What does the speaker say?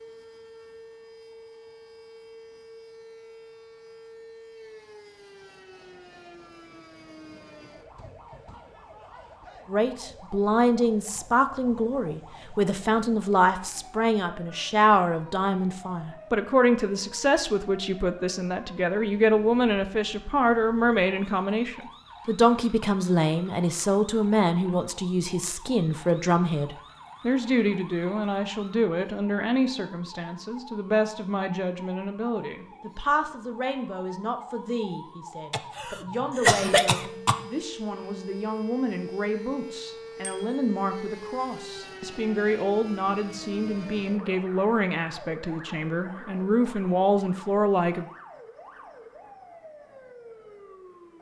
Great, blinding, sparkling glory, where the fountain of life sprang up in a shower of diamond fire. But according to the success with which you put this and that together, you get a woman and a fish apart or a mermaid in combination. The donkey becomes lame and is sold to a man who wants to use his skin for a drumhead. There's duty to do, and I shall do it under any circumstances to the best of my judgment and ability. The path of the rainbow is not for thee, he said, but yonder way. This one was the young woman in grey boots, and a linen mark with a cross. This being very old, knotted, seamed, and beamed, gave a lowering aspect to the chamber, and roof and walls and floor alike